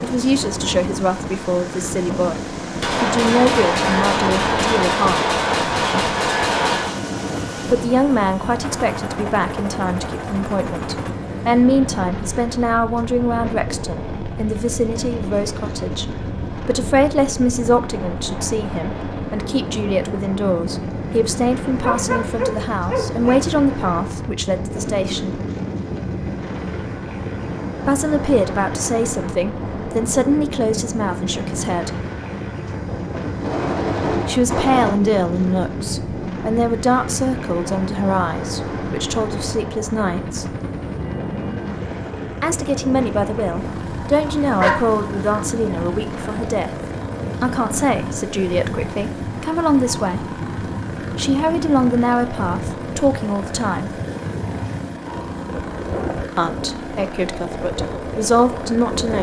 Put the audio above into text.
It was useless to show his wrath before this silly boy. He could do no good and might do material harm. But the young man quite expected to be back in time to keep the appointment, and meantime he spent an hour wandering round Rexton, in the vicinity of Rose Cottage, but afraid lest Mrs. Octagon should see him, and keep Juliet within doors, he abstained from passing in front of the house, and waited on the path which led to the station. Basil appeared about to say something, then suddenly closed his mouth and shook his head. She was pale and ill in looks, and there were dark circles under her eyes, which told of sleepless nights. As to getting money by the will, don't you know I quarrelled with Aunt Selina a week before her death? I can't say, said Juliet quickly. Come along this way. She hurried along the narrow path, talking all the time. Aunt, echoed Cuthbert, resolved not to know